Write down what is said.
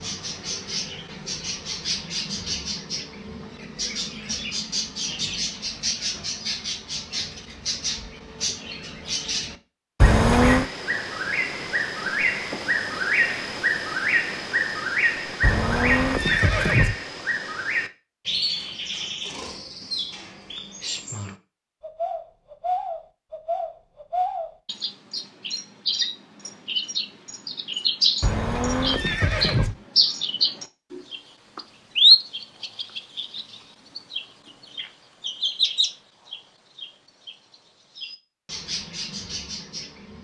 (no speech)